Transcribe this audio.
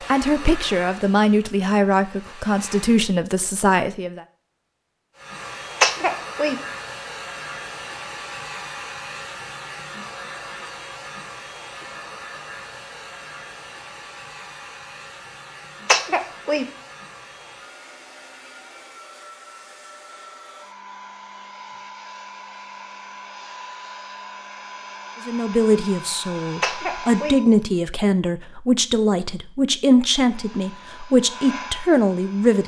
and her picture of the minutely hierarchical constitution of the society of that. Okay, wait. Okay, wait. A nobility of soul, a dignity of candor, which delighted, which enchanted me, which eternally riveted